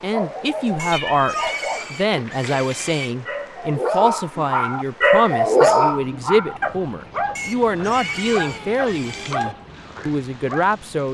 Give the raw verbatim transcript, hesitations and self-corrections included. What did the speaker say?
And if you have art, then, as I was saying, in falsifying your promise that you would exhibit Homer, you are not dealing fairly with me, who is a good rhapsode.